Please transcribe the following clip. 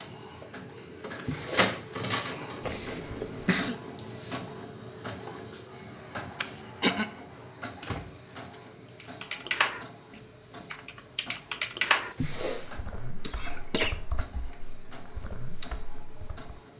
(no speech)